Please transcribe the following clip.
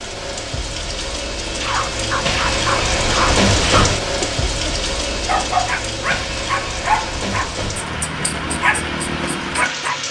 (no speech)